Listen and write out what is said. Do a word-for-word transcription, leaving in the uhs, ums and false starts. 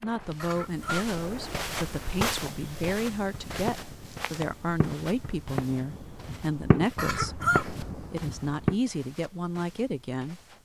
Not the bow and arrows, but the paints will be very hard to get, for there are no white people near. And the necklace. It is not easy to get one like it again.